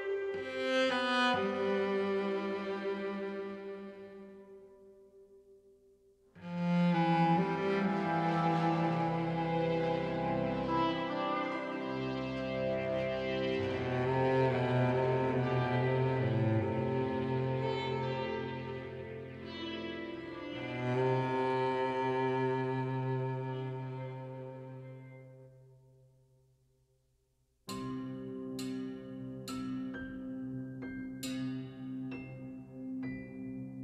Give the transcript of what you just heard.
(no speech)